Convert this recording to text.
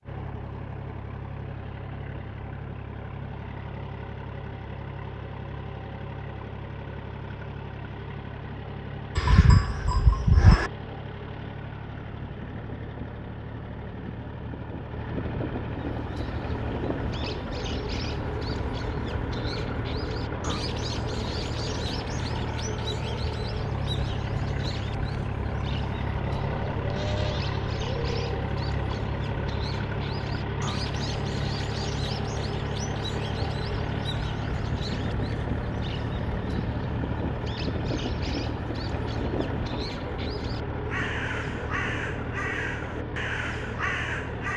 (no speech)